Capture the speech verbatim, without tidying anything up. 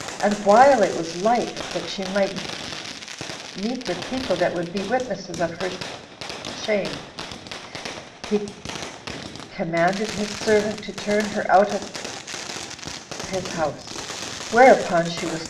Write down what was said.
and while it was light, that she might meet with people that would be witnesses of her shame, he commanded his servant to turn her out of his house, whereupon she was